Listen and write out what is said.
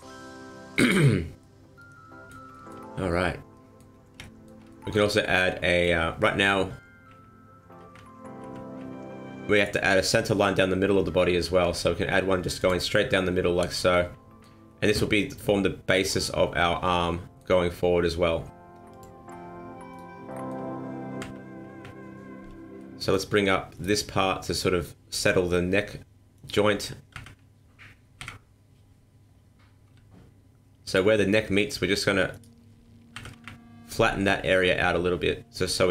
All right. We can also add a, right now, we have to add a center line down the middle of the body as well. So we can add one just going straight down the middle like so. And this will form the basis of our arm going forward as well. So let's bring up this part to sort of settle the neck joint. So where the neck meets, we're just gonna flatten that area out a little bit, just so